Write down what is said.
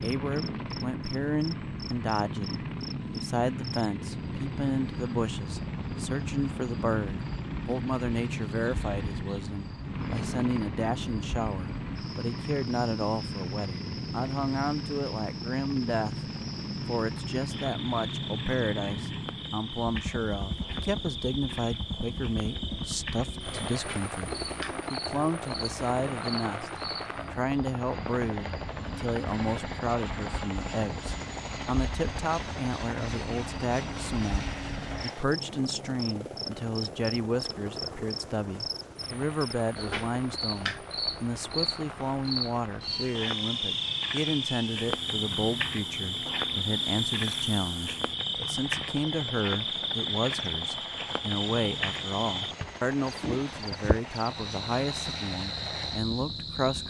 Abram went peering and dodging beside the fence, peeping into the bushes, searching for the bird. Old Mother Nature verified his wisdom by sending a dashing shower, but he cared not at all for a wetting. I'd hung on to it like grim death, for it's just that much o' paradise I'm plumb sure of. He kept his dignified Quaker mate stuffed to discomfort. He clung to the side of the nest, trying to help brood until he almost crowded her from the eggs. On the tip-top antler of the old stag sumac, he perched and strained until his jetty whiskers appeared stubby. The riverbed was limestone, and the swiftly flowing water clear and limpid. He had intended it for the bold creature that had answered his challenge, but since it came to her, it was hers, in a way after all. The cardinal flew to the very top of the highest sycamore and looked across